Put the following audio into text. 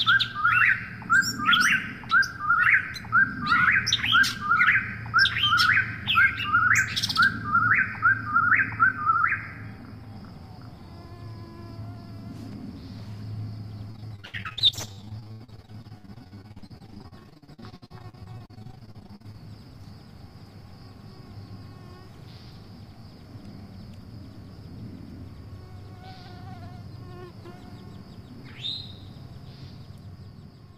(no speech)